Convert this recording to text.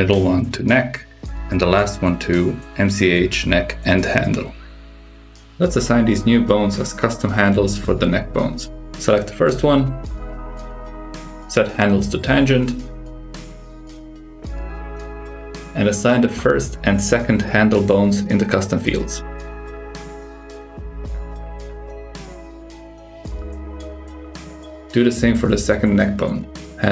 middle one to neck, and the last one to MCH neck end handle. Let's assign these new bones as custom handles for the neck bones. Select the first one, set handles to tangent, and assign the first and second handle bones in the custom fields. Do the same for the second neck bone.